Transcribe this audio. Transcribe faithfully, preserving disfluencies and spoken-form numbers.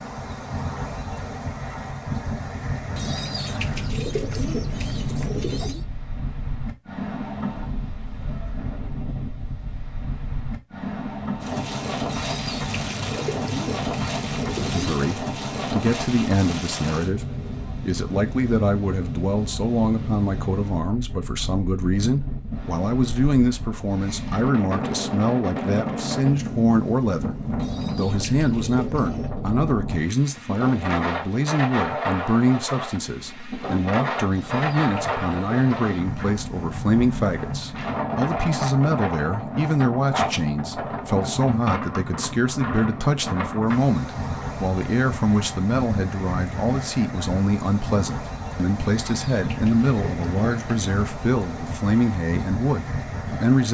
three. To get to the end of this narrative, is it likely that I would have dwelled so long upon my coat of arms, but for some good reason? While I was viewing this performance, I remarked a smell like that of singed horn or leather, though his hand was not burnt. On other occasions, the fireman handled blazing wood and burning substances, and walked during five minutes upon an iron grating placed over flaming faggots. All the pieces of metal there, even their watch chains, felt so hot that they could scarcely bear to touch them for a moment, while the air from which the metal had derived all its heat was only unpleasant. The man placed his head in the middle of a large brazier filled with flaming hay and wood, and